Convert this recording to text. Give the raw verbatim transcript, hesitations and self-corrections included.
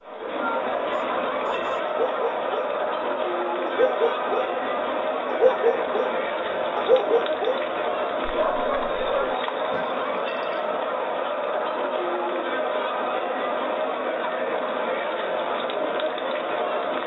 (no speech)